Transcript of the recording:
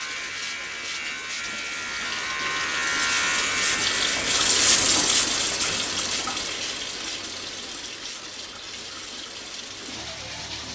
(no speech)